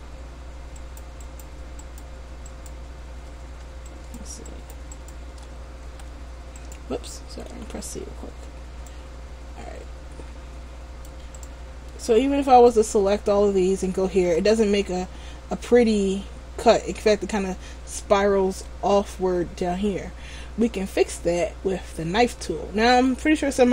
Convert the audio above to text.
Let's see. Whoops, sorry, I press C real quick. Alright. So even if I was to select all of these and go here, it doesn't make a pretty cut. In fact, it kind of spirals offward down here. We can fix that with the knife tool. Now, I'm pretty sure some